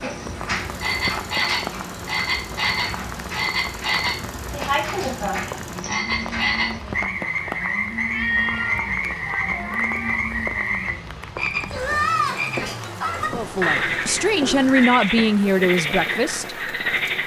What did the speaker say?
Hi, Philippa. Strange Henry not being here to his breakfast.